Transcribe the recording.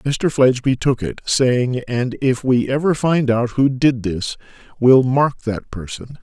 Mr. Fledgeby took it, saying, "And if we ever find out who did this, we'll mark that person."